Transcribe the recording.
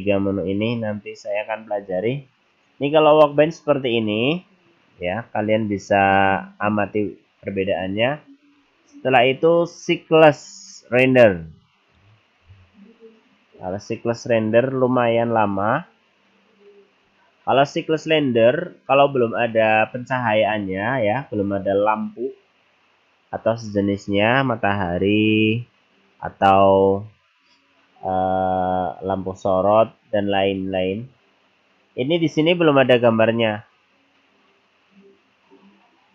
3 menu ini nanti saya akan pelajari. Ini kalau workbench seperti ini ya, kalian bisa amati perbedaannya. Setelah itu cycles render. Kalau cycles render lumayan lama. Kalau cycles render, kalau belum ada pencahayaannya ya, belum ada lampu atau sejenisnya, matahari atau lampu sorot dan lain-lain. Ini di sini belum ada gambarnya.